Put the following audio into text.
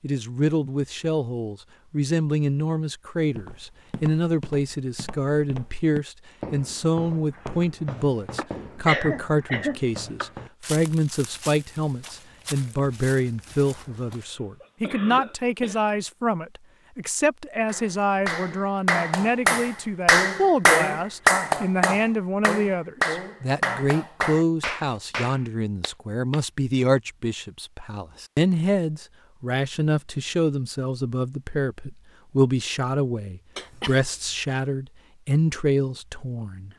It is riddled with shell holes, resembling enormous craters. In another place it is scarred and pierced and sewn with pointed bullets, copper cartridge cases, fragments of spiked helmets, and barbarian filth of other sort. He could not take his eyes from it, except as his eyes were drawn magnetically to that full glass in the hand of one of the others. That great closed house yonder in the square must be the Archbishop's palace. And heads, rash enough to show themselves above the parapet, will be shot away, breasts shattered, entrails torn.